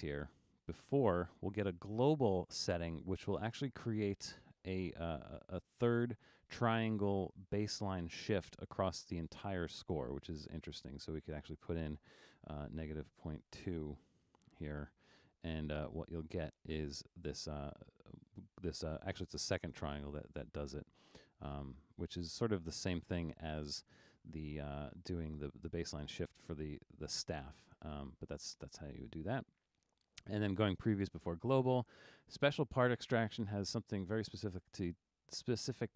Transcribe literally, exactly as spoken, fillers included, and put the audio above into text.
here before, we'll get a global setting, which will actually create a, uh, a third triangle baseline shift across the entire score, which is interesting. So we could actually put in uh, negative zero point two here, and uh, what you'll get is this, uh, this uh, actually it's a second triangle that, that does it, um, which is sort of the same thing as the uh, doing the, the baseline shift for the, the staff, um, but that's, that's how you would do that. And then going previous before global. Special part extraction has something very specific to specific